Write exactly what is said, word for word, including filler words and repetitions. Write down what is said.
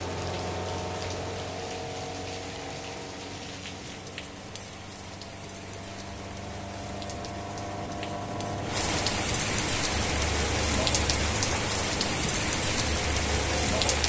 (no speech)